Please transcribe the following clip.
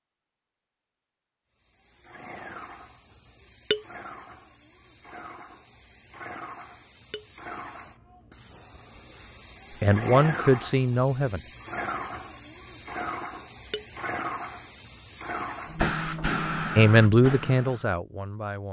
And one could see no heaven. Amen blew the candles out one by one.